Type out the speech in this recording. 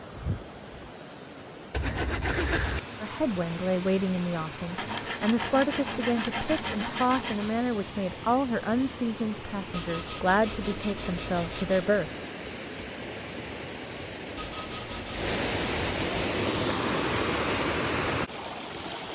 A headwind lay waiting in the offing, and the Spartacus began to pitch and toss in a manner which made all her unseasoned passengers glad to betake themselves to their berths.